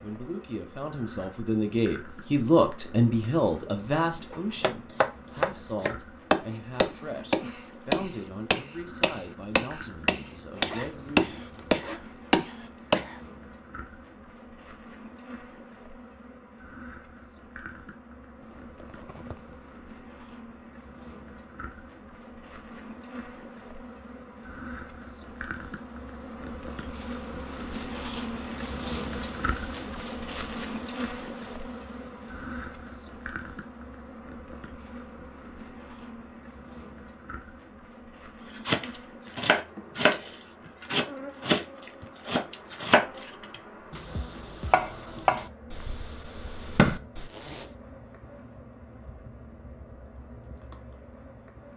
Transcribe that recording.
When Bulukiya found himself within the gate, he looked and beheld a vast ocean, half salt and half fresh, bounded on every side by mountain ranges of red ruby.